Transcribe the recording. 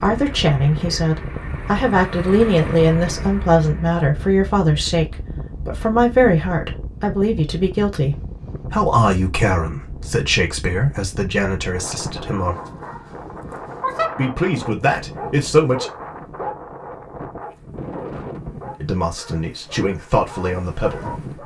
Arthur Channing, he said, I have acted leniently in this unpleasant matter for your father's sake, but from my very heart I believe you to be guilty. How are you, Karen? Said Shakespeare, as the janitor assisted him on. Be pleased with that. It's so much... Demosthenes, chewing thoughtfully on the pebble.